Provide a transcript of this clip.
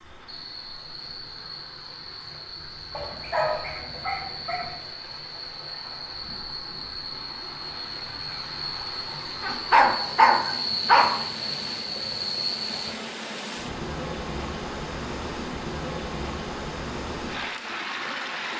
(no speech)